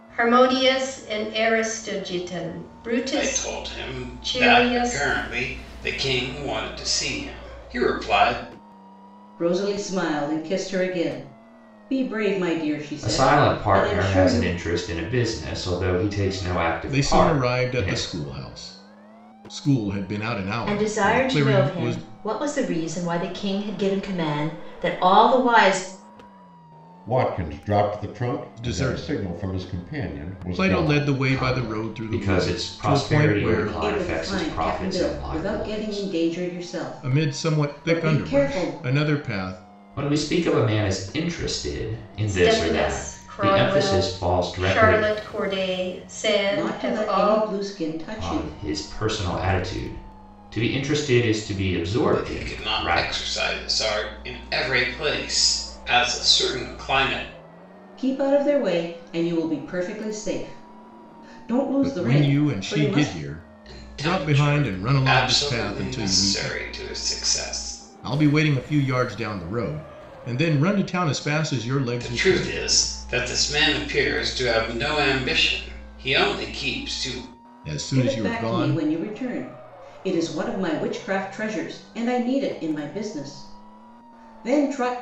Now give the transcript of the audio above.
Harmodius and Aristogiton. Brutus, I told him that apparently the king wanted to see him. He replied. Rosalie smiled and kissed her again. Be brave, my dear, she said. A silent partner has an interest in a business, although he takes no active part. They soon arrived at the schoolhouse. School had been out an hour. And desired to know of him what was the reason why the king had given command that all the wise... Watkins dropped the trunk, deserted a signal from his companion. Plato led the way by the road through the because its prosperity affects his profits and livelihood. Without getting endangered yourself. Amid somewhat thick underbrush, another path. When we speak of a man as interested in this or that, Cromwell, the emphasis falls directly Charlotte Corday, Sand, have all blue skin touch on his personal attitude. To be interested is to be absorbed in. He could not exercise this art in every place. As a certain climate. Keep out of their way, and you will be perfectly safe. Don't lose the ring. When you and she get here, drop behind and run along this path until you meet to his success. I'll be waiting a few yards down the road, and then run to town as fast as your legs will. The truth is that this man appears to have no ambition. He only keeps to. As soon as you are gone. To me when you return. It is one of my witchcraft treasures, and I need it in my business. Then trot